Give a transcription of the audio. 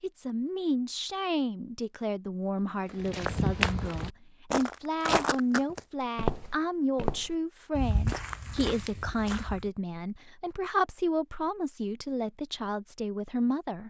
"It's a mean shame," declared the warm-hearted little Southern girl, "and flag or no flag, I'm your true friend. He is a kind-hearted man, and perhaps he will promise you to let the child stay with her mother."